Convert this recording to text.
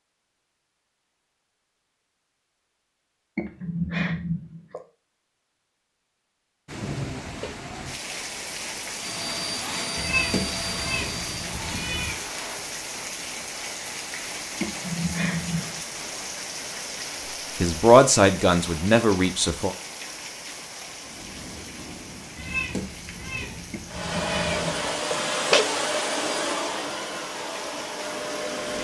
His broadside guns would never reach so far.